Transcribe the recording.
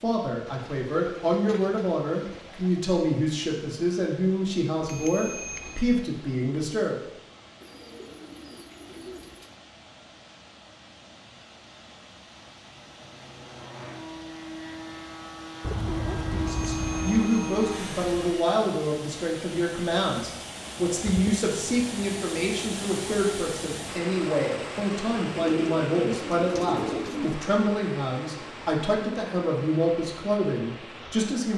Father, I quavered, on your word of honor, can you tell me whose ship this is and whom she has aboard? Peeved at being disturbed. You who boasted but a little while ago of the strength of your command. What's the use of seeking information through a third person anyway? Oh, time finding my voice, but at last, with trembling hands, I tugged at the hem of Eumolpus' clothing, just as he